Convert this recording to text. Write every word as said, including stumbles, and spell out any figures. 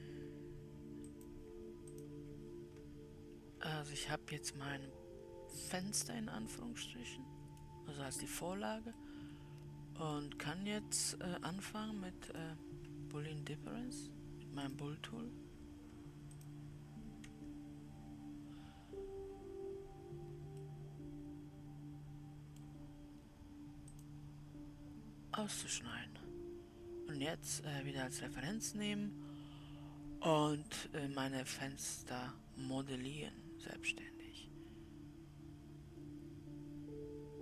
Also ich habe jetzt mein Fenster in Anführungsstrichen, also als die Vorlage, und kann jetzt äh, anfangen mit äh, Boolean Difference, mit meinem Bool Tool. Auszuschneiden. Und jetzt äh, wieder als Referenz nehmen und äh, meine Fenster modellieren, selbstständig.